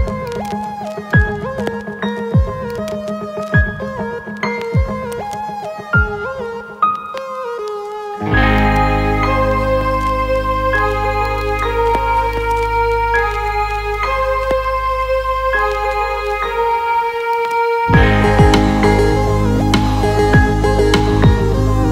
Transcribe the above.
(no speech)